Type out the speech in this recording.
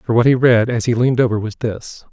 For what he read as he leaned over was this: